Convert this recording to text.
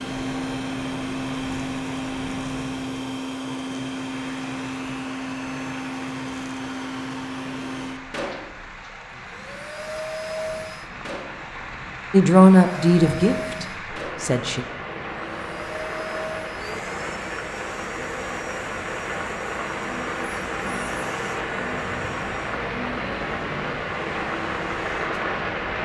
"A drawn-up deed of gift," said she.